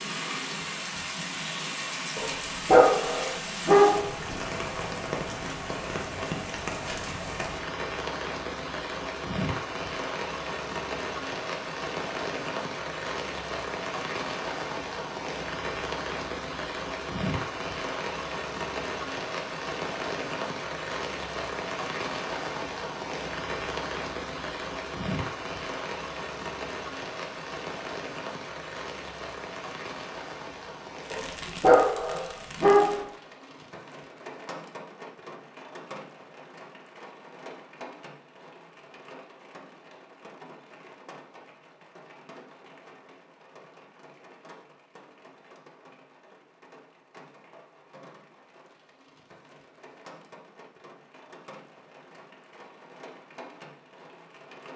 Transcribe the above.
(no speech)